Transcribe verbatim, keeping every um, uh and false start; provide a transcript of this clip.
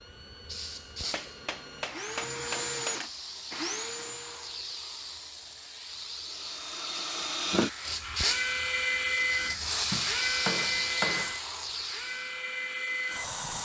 (no speech)